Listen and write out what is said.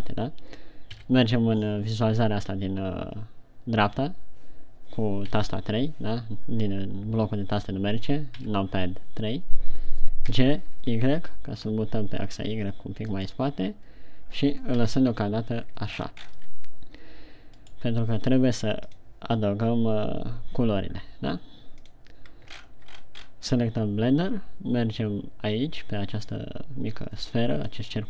Da? Mergem în vizualizarea asta din dreapta cu tasta 3, da? Din blocul de taste numerice, numpad 3, G, Y, ca să-l mutăm pe axa Y un pic mai în spate și îl lăsăm deocamdată așa. Pentru că trebuie să adăugăm culorile, da? Selectăm Blender, mergem aici pe această mică sferă, acest cerc